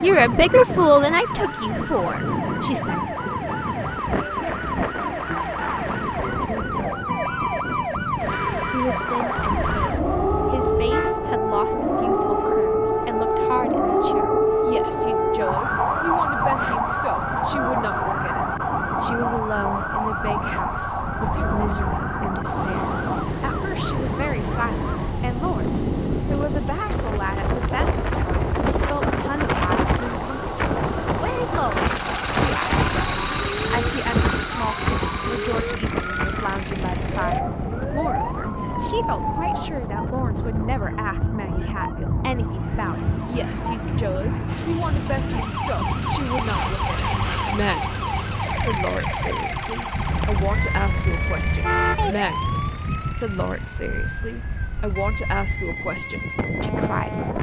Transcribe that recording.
You're a bigger fool than I took you for, she said. He was thin and pale. His face had lost its youthful curves and looked hard and mature. Yes, he's jealous. He wanted Bessie himself, but she would not look at him. She was alone in the big house with her misery and despair. At first she was very silent, and Lawrence, who was a bashful lad at the best of times, felt tongue-tied and uncomfortable. Where is Lawrence? She asked, as she entered the small kitchen where George Eastman was lounging by the fire. Moreover, she felt quite sure that Lawrence would never ask Maggie Hatfield anything about it. Yes, he's jealous. He wanted Bessie himself, but she would not look at him. Maggie, said Lawrence seriously, I want to ask you a question. Maggie, said Lawrence seriously, I want to ask you a question. She cried with